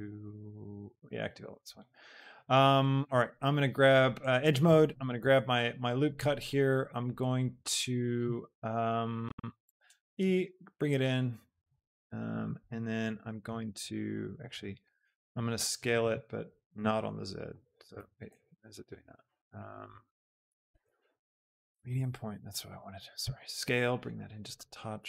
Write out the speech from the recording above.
Yeah, active element's fine. All right, I'm going to grab edge mode. I'm going to grab my loop cut here. I'm going to bring it in, and then I'm going to I'm going to scale it, but not on the Z. So wait, is it doing that? Medium point, that's what I wanted. Sorry, scale, bring that in just a touch.